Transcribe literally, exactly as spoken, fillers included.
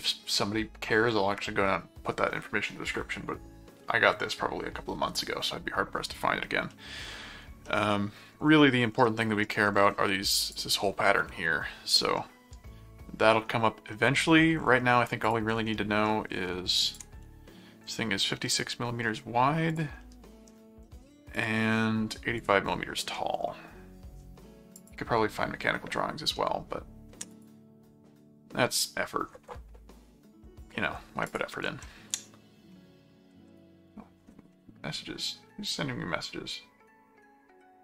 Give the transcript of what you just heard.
somebody cares, I'll actually go down and put that information in the description, but I got this probably a couple of months ago, so I'd be hard-pressed to find it again. Um, really, the important thing that we care about are these is this whole pattern here, so that'll come up eventually. Right now, I think all we really need to know is this thing is fifty-six millimeters wide and eighty-five millimeters tall. You could probably find mechanical drawings as well, but that's effort. You know, why put effort in? Messages. Who's sending me messages?